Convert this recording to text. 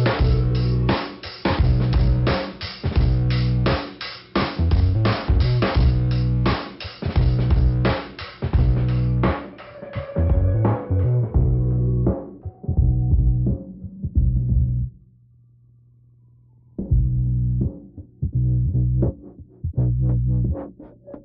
(no speech)